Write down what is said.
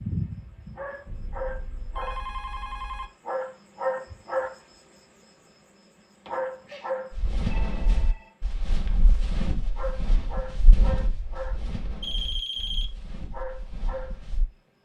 (no speech)